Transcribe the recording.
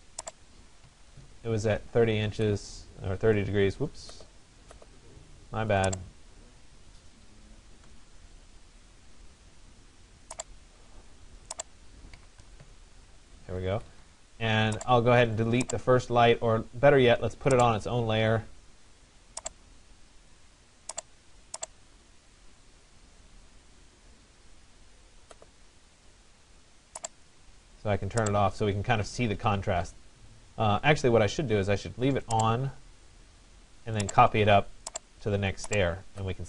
It was at 30 inches, or 30 degrees, whoops, my bad. There we go. And I'll go ahead and delete the first light, or better yet, let's put it on its own layer. So I can turn it off so we can kind of see the contrast. Actually, what I should do is I should leave it on and then copy it up to the next stair, and we can